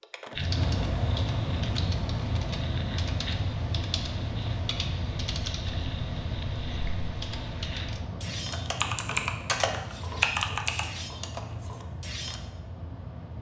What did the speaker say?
(no speech)